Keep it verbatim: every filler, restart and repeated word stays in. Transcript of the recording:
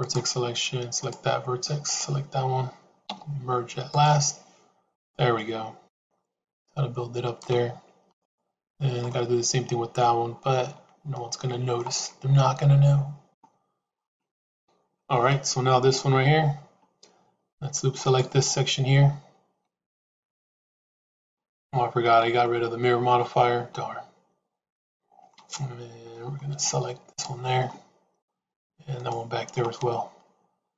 vertex selection, select that vertex, select that one, merge at last. There we go. Gotta build it up there. And I gotta do the same thing with that one, but no one's gonna notice. They're not gonna know. Alright, so now this one right here. Let's loop select this section here. Oh, I forgot I got rid of the mirror modifier. Darn. And we're gonna select this one there. And that one back there as well.